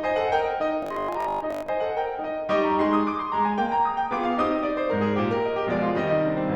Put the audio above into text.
(no speech)